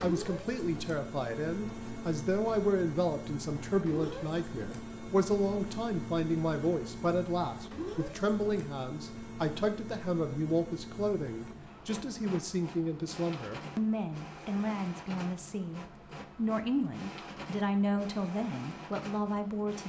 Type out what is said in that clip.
I was completely terrified and, as though I were enveloped in some turbulent nightmare, was a long time finding my voice, but at last, with trembling hands, I tugged at the hem of Eumolpus' clothing, just as he was sinking into slumber. Men and lands beyond the sea, nor England did I know till then what love I bore to